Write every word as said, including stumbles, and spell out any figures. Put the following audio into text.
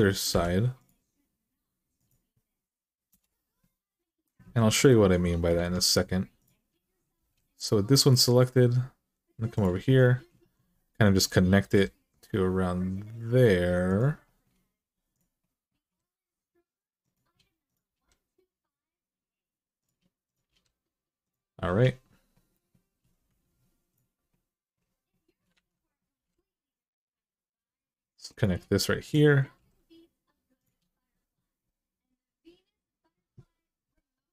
other side. And I'll show you what I mean by that in a second. So with this one selected, I'm gonna come over here, kind of just connect it to around there. All right. Let's connect this right here.